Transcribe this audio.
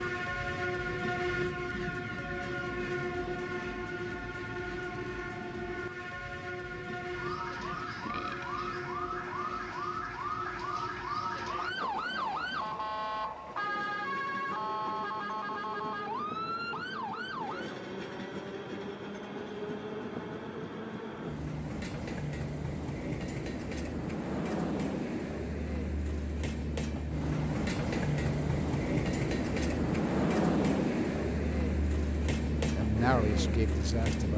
Narrowly escaped disaster